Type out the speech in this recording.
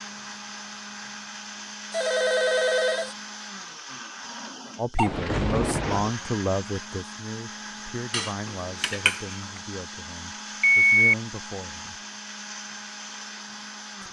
All people, the most long to love with this new, pure divine love that had been revealed to him, was kneeling before him.